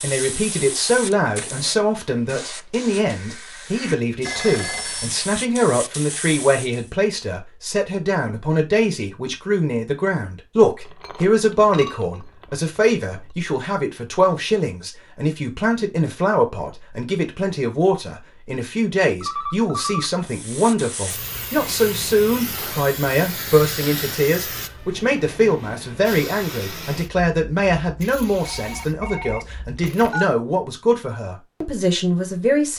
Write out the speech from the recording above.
and they repeated it so loud and so often that, in the end, he believed it too, and snatching her up from the tree where he had placed her, set her down upon a daisy which grew near the ground. "Look, here is a barleycorn. As a favour you shall have it for 12 shillings, and if you plant it in a flower pot and give it plenty of water, in a few days you will see something wonderful." "Not so soon," cried Maia, bursting into tears, which made the field mouse very angry and declared that Maia had no more sense than other girls and did not know what was good for her. The position was a very